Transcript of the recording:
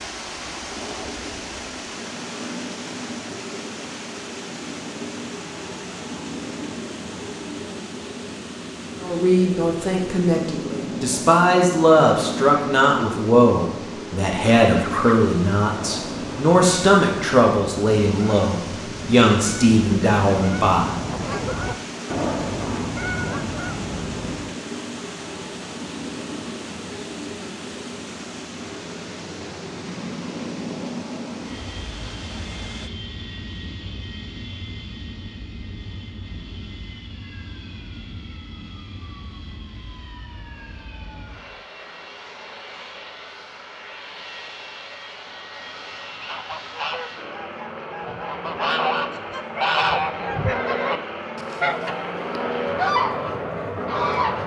Nor read nor think connectedly. Despised love struck not with woe, that head of curly knots, nor stomach troubles laid him low, young Stephen Dowling Bott.